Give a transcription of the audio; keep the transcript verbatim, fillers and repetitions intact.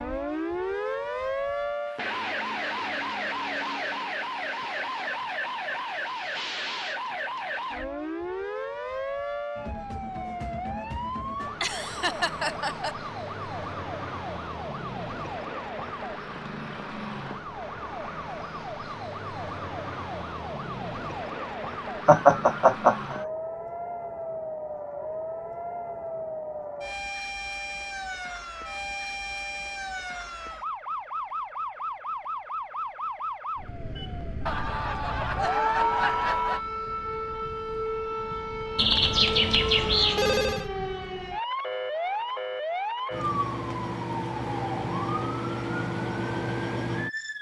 (no speech)